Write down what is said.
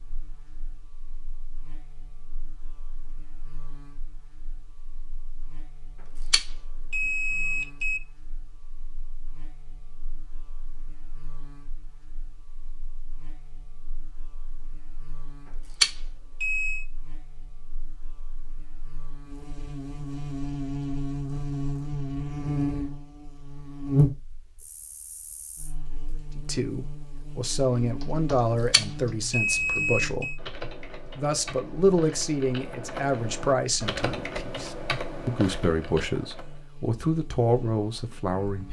was selling at $1.30 per bushel, thus but little exceeding its average price in time of peace. Gooseberry bushes, or through the tall rows of flowering